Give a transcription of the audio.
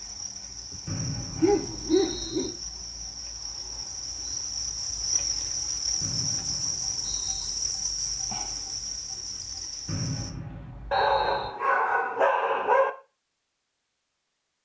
(no speech)